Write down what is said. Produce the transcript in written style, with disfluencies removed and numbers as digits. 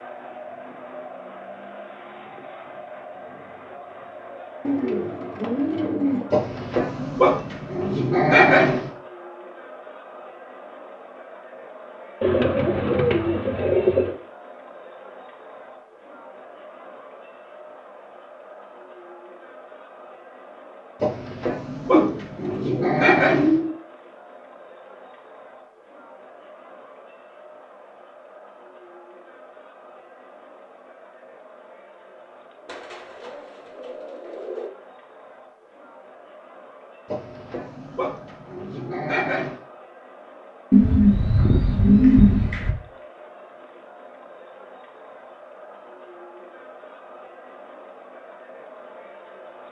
(no speech)